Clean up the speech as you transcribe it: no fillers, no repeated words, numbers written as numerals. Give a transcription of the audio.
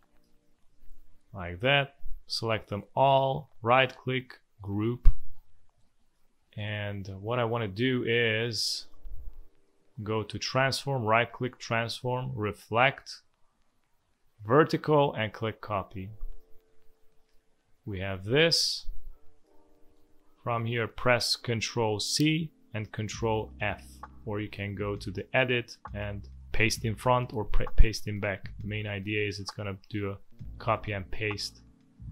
like that. Select them all, right click, group. And what I want to do is go to transform, right click, transform, reflect, vertical, and click copy. We have this. From here, press Ctrl C and Ctrl F, or you can go to the edit and paste in front or paste in back. The main idea is it's gonna do a copy and paste